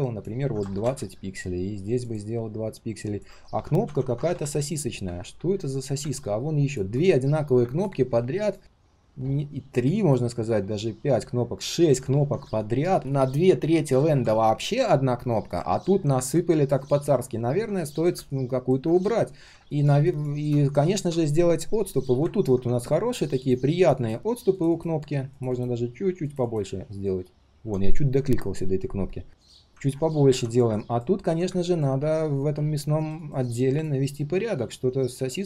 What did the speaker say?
например, вот 20 пикселей. И здесь бы сделал 20 пикселей. А кнопка какая-то сосисочная. Что это за сосиска? А вон еще 2 одинаковые кнопки подряд. И 3, можно сказать, даже 5 кнопок, 6 кнопок подряд. На 2/3 ленда вообще одна кнопка, а тут насыпали так по-царски. Наверное, стоит какую-то убрать. И, конечно же, сделать отступы. Вот тут вот у нас хорошие такие приятные отступы у кнопки. Можно даже чуть-чуть побольше сделать. Вон, я чуть докликался до этой кнопки. Чуть побольше делаем. А тут, конечно же, надо в этом мясном отделе навести порядок. Что-то сосиска